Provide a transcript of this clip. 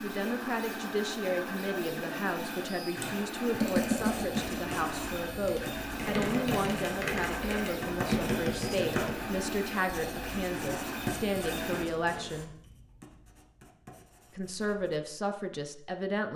The Democratic Judiciary Committee of the House, which had refused to report suffrage to the House for a vote, had only one Democratic member from the suffrage state, Mr. Taggart of Kansas, standing for re-election. Conservative suffragists evidently